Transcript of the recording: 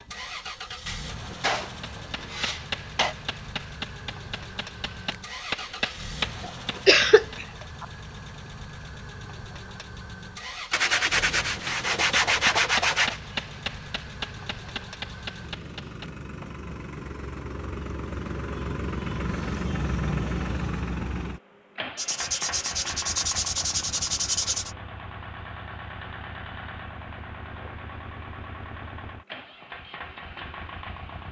(no speech)